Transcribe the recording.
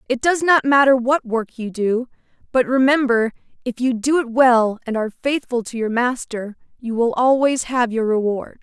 It does not matter what work you do, but remember, if you do it well and are faithful to your master, you will always have your reward.